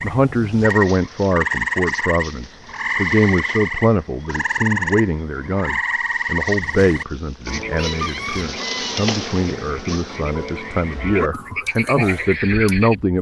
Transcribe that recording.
The hunters never went far from Fort Providence. The game was so plentiful that it seemed waiting their gun, and the whole bay presented an animated appearance, some between the earth and the sun at this time of year, and others that the mere melting of